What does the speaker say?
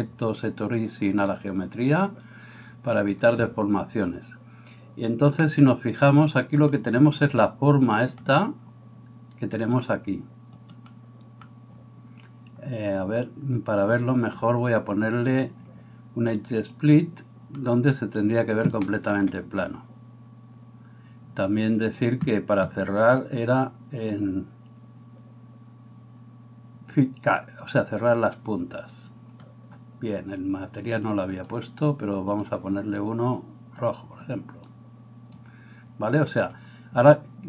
sectorial a la geometría para evitar deformaciones. Y entonces, si nos fijamos, aquí lo que tenemos es la forma esta que tenemos aquí. A ver, para verlo mejor voy a ponerle un edge split donde se tendría que ver completamente plano. También decir que para cerrar era en fit cut, o sea, cerrar las puntas. Bien, el material no lo había puesto, pero vamos a ponerle uno rojo, por ejemplo. ¿Vale? O sea, ahora